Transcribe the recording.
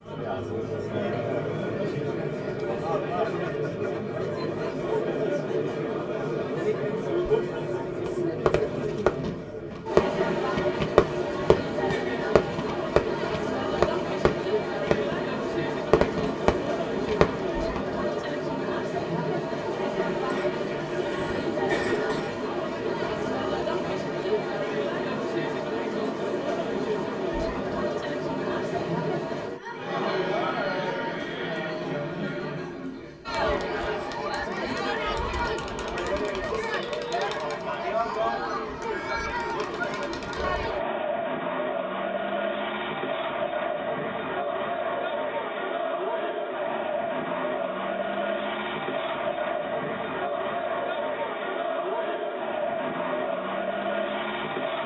(no speech)